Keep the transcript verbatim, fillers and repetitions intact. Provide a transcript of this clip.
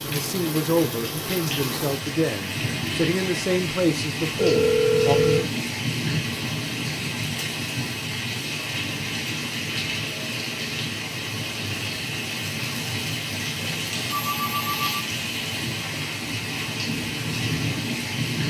The scene was over, he came to himself again, sitting in the same place as before, opposite.